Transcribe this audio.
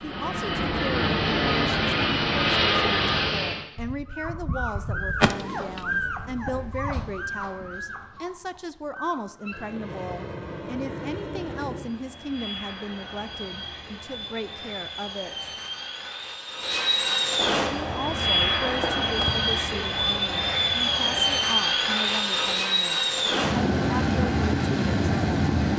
He also took care of the foundations of the cloisters in the temple, and repaired the walls that were fallen down, and built very great towers, and such as were almost impregnable. And if anything else in his kingdom had been neglected, he took great care of it. He also rose to renew the city army, and cast it off in a wonderful manner, after a great deal of trouble.